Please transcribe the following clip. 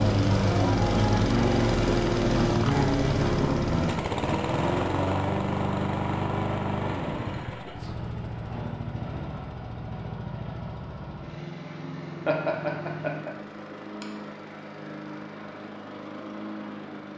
(no speech)